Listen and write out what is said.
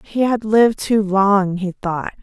He had lived too long, he thought.